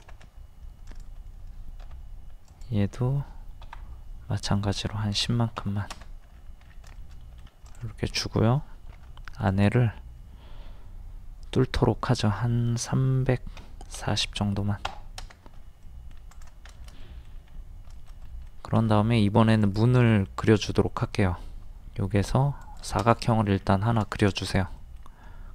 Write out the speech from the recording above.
얘도 마찬가지로 한 10만큼만 이렇게 주고요. 안에를 뚫도록 하죠. 한 340 정도만. 그런 다음에 이번에는 문을 그려주도록 할게요. 여기서 사각형을 일단 하나 그려주세요.